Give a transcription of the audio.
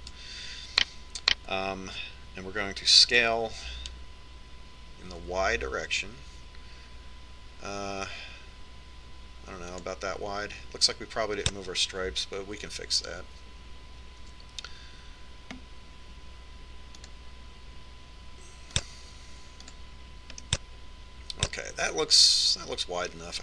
And we're going to scale in the Y direction. I don't know about that wide. Looks like we probably didn't move our stripes, but we can fix that. Okay, that looks wide enough.